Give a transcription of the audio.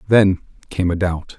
Then came a doubt.